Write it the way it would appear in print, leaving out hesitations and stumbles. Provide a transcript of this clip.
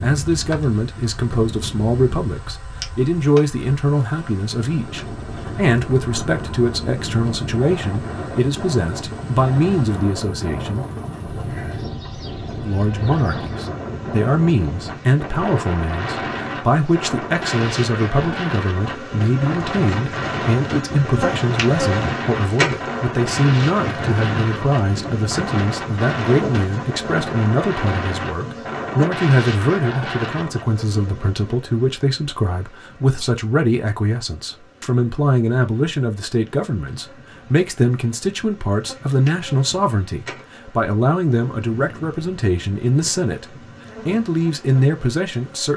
As this government is composed of small republics, it enjoys the internal happiness of each, and with respect to its external situation, it is possessed, by means of the association, large monarchies. They are means, and powerful means, by which the excellences of republican government may be retained, and its imperfections lessened or avoided. But they seem not to have been apprised of the sentiments of that great man expressed in another part of his work, nor to have adverted to the consequences of the principle to which they subscribe with such ready acquiescence, from implying an abolition of the state governments, makes them constituent parts of the national sovereignty, by allowing them a direct representation in the Senate, and leaves in their possession certain